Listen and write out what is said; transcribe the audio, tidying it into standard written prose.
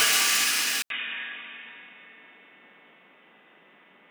(no speech)